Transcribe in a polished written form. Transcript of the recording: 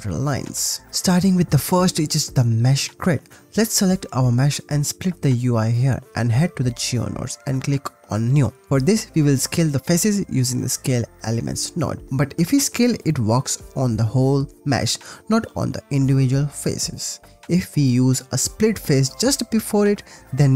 chapter lines. Starting with the first, which is the mesh grid. Let's select our mesh and split the UI here and head to the GeoNodes and click on new. For this, we will scale the faces using the scale elements node. But if we scale, it works on the whole mesh, not on the individual faces. If we use a split face just before it, then